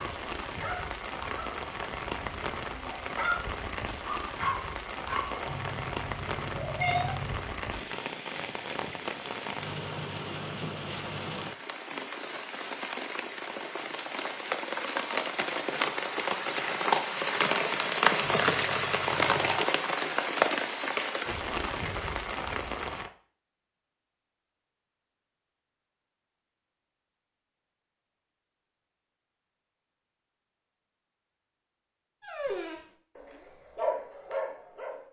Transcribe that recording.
(no speech)